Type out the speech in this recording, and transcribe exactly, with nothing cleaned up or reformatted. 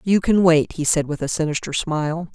"You can wait," he said with a sinister smile.